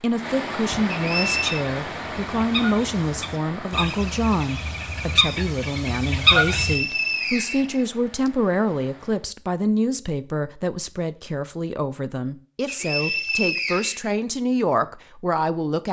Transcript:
In a thick-cushioned Morris chair reclined the motionless form of Uncle John, a chubby little man in a gray suit, whose features were temporarily eclipsed by the newspaper that was spread carefully over them. "If so, take first train to New York, where I will look